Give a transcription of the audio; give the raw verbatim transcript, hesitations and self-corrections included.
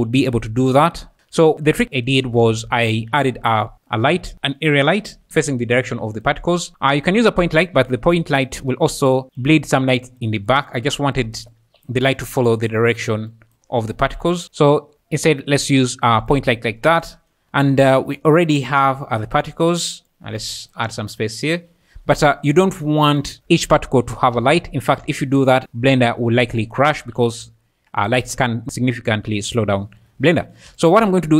would be able to do that. So the trick I did was I added a, a light, an area light facing the direction of the particles. Uh, you can use a point light, but the point light will also bleed some light in the back. I just wanted the light to follow the direction of the particles. So instead, let's use a point light like that. And uh, we already have uh, the particles. Uh, let's add some space here. But uh, you don't want each particle to have a light. In fact, if you do that, Blender will likely crash because uh, lights can significantly slow down Blender. So what I'm going to do